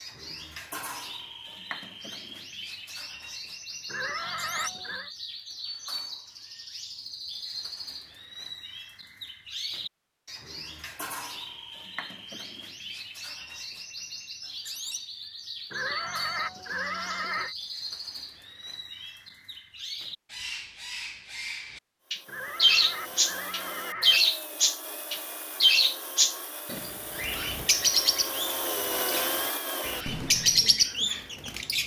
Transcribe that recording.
(no speech)